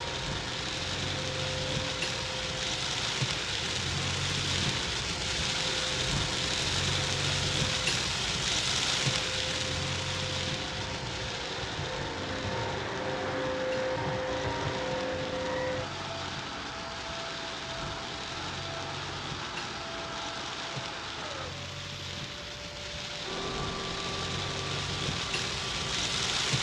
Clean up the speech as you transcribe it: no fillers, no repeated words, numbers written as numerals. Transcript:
(no speech)